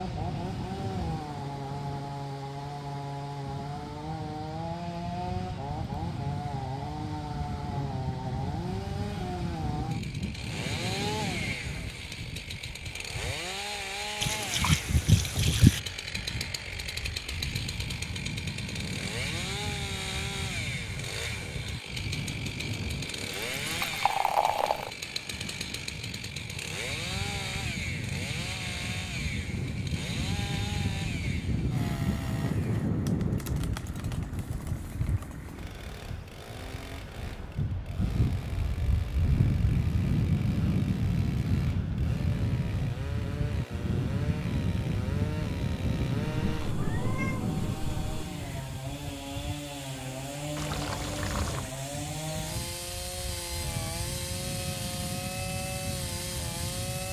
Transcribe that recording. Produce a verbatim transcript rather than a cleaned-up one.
(no speech)